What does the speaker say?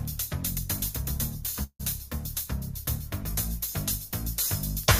(no speech)